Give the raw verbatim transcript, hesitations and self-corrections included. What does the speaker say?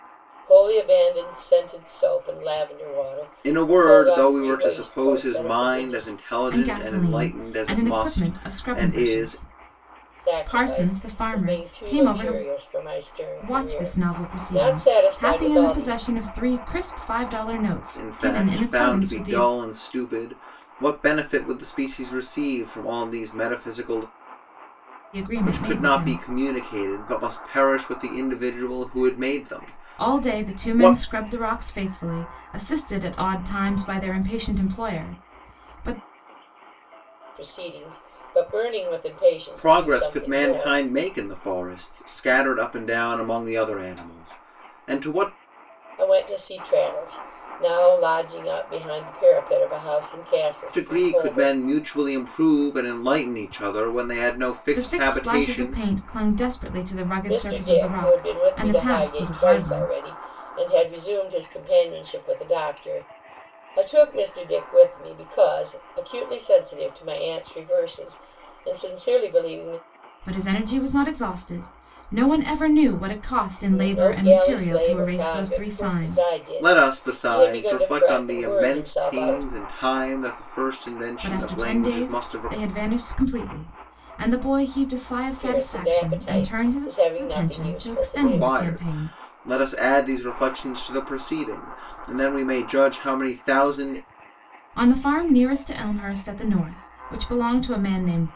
wholly abandoned scented soap and lavender water. In a word, though we were to suppose his mind as intelligent and, and enlightened as it must, and is, Parsons, the farmer, came over to watch this novel proceeding, happy in the possession of three crisp five-dollar notes, in fact, found to be dull and stupid. What benefit would the species receive from all these metaphysical which could not be communicated, but must perish with the individual who had made them? All day the two men what? scrubbed the rocks faithfully, assisted at odd times by their impatient employer. But proceedings, but burning with impatience. Progress could mankind more. make in the forests, scattered up and down among the other animals? And to what? I went to see Traddles, now lodging up behind the parapet of a house in Castle degree could men mutually improve and enlighten each other when they had no fixed the thick habitation? Splashes of paint clung desperately to the rugged Mister surface Dick, of the rock, and the task was a hard one. Already, and had resumed his companionship with the doctor. I took Mister Dick with me because, acutely sensitive to my aunt's reverses, and sincerely believing that... But his energy was not exhausted. No one ever knew what it cost in labor and material to erase those three signs. Let us, besides, reflect on the immense pains and time that the first invention of languages must have required. They had vanished completely, and the boy heaved a sigh of satisfaction and turned his attention to extending the campaign. Let us add these reflections to the preceding, and then we may judge how many thousand... On the farm nearest to Elmhurst at the north, which belonged to a man named